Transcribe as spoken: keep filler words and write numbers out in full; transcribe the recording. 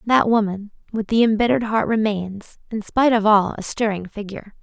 That woman with the embittered heart remains, in spite of all, a stirring figure.